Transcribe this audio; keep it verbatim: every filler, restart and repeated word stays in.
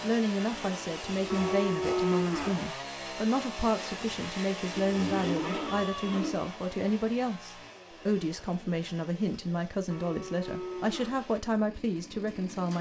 learning enough, I said, to make him vain of it among us women, but not of parts sufficient to make his learning valuable either to himself or to anybody else. Odious confirmation of a hint in my cousin Dolly's letter! I should have what time I pleased to reconcile my